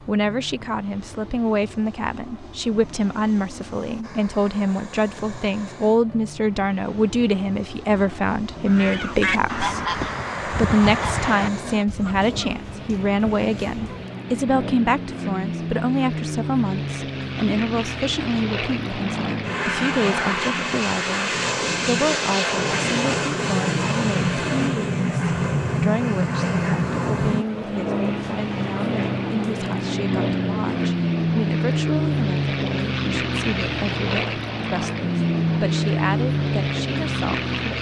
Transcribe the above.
Whenever she caught him slipping away from the cabin, she whipped him unmercifully and told him what dreadful things old Mr. D'Arnot would do to him if he ever found him near the big house. But the next time Samson had a chance, he ran away again. Isabelle came back to Florence, but only after several months, an interval sufficiently repeat with incident. A few days after his arrival, Gilbert also proceeded to Florence and remained 2 weeks, during which the practical being with his old friend now known, in whose house she had gone to lodge, made it virtually inevitable he should see her every day, restless. But she added that she herself